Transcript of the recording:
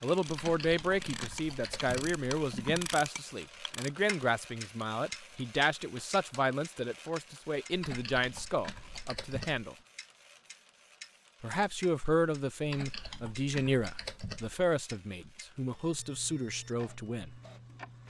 A little before daybreak, he perceived that Skrymir was again fast asleep, and again grasping his mallet, he dashed it with such violence that it forced its way into the giant's skull, up to the handle. Perhaps you have heard of the fame of Dejanira, the fairest of maidens, whom a host of suitors strove to win.